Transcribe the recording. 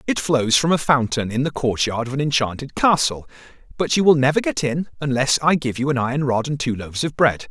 It flows from a fountain in the courtyard of an enchanted castle, but you will never get in unless I give you an iron rod and 2 loaves of bread.